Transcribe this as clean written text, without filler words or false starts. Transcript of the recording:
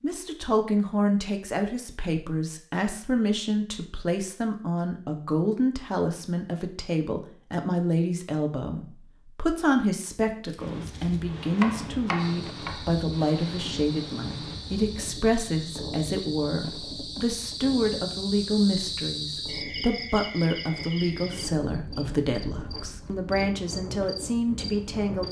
Mr. Tulkinghorn takes out his papers, asks permission to place them on a golden talisman of a table at my lady's elbow, puts on his spectacles, and begins to read by the light of a shaded lamp. It expresses, as it were, the steward of the legal mysteries, the butler of the legal cellar of the Dedlocks. The branches until it seemed to be tangled